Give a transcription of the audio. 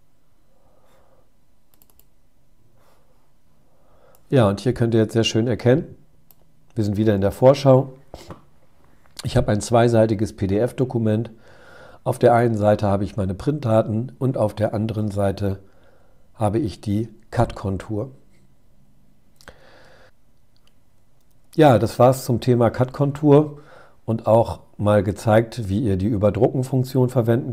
Ja, und hier könnt ihr jetzt sehr schön erkennen, wir sind wieder in der Vorschau. Ich habe ein zweiseitiges PDF-Dokument. Auf der einen Seite habe ich meine Printdaten und auf der anderen Seite habe ich die Cut-Kontur. Ja, das war es zum Thema Cut-Kontur und auch mal gezeigt, wie ihr die Überdrucken-Funktion verwenden